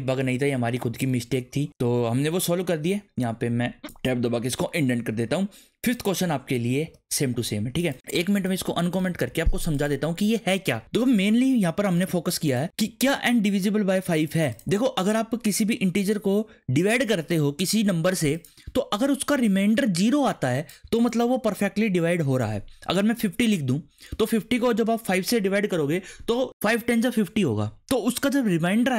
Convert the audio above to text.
Bug नहीं था, ये हमारी खुद की मिस्टेक थी, तो हमने वो सॉल्व कर दिए। यहाँ पे मैं टैब दबा के इसको इंडेंट कर देता हूँ। 5th क्वेश्चन आपके लिए सेम टू सेम है, ठीक है। 1 मिनट में इसको अनकमेंट करके आपको समझा देता हूँ कि ये है क्या। देखो मेनली यहाँ पर हमने फोकस किया है कि क्या n डिविजिबल बाय 5 है। देखो अगर आप किसी भी इंटीजर को डिवाइड करते हो किसी नंबर से, तो अगर उसका रिमाइंडर 0 आता है तो मतलब वो परफेक्टली डिवाइड हो रहा है। अगर मैं 50 लिख दूं तो 50 को जब आप 5 से डिवाइड करोगे तो 5 10 50 होगा, तो उसका जब रिमाइंडर